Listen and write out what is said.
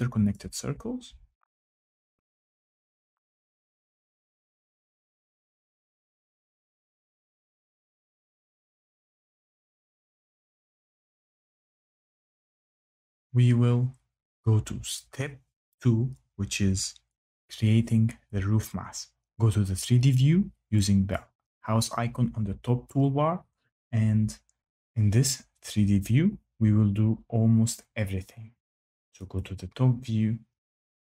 interconnected circles. We will go to step 2, which is creating the roof mass. Go to the 3D view using the house icon on the top toolbar, and in this 3D view, we will do almost everything. So go to the top view,